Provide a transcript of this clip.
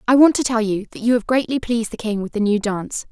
I want to tell you that you have greatly pleased the king with the new dance.